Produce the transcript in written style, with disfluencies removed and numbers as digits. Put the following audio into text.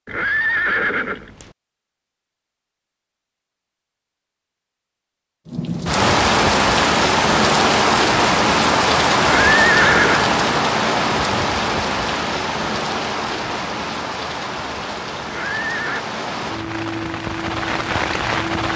(no speech)